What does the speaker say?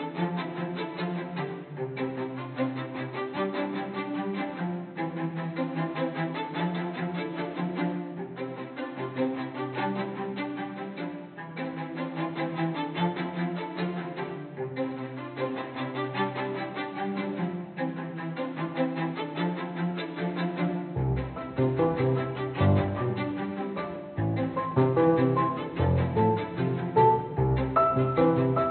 (no speech)